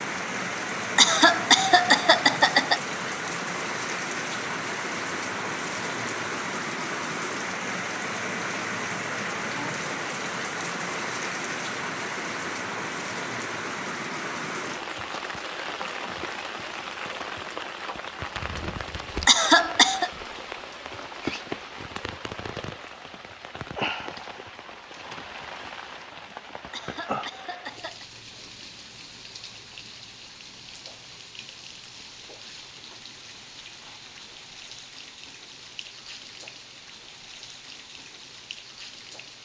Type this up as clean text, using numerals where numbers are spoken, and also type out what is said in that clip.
(no speech)